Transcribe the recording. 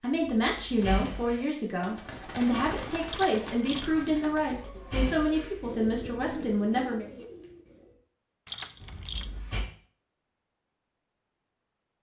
I made the match, you know, 4 years ago, and to have it take place and be proved in the right. And so many people said Mr. Weston would never make it.